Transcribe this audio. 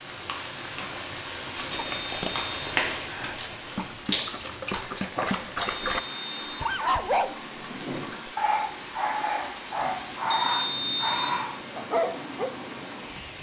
(no speech)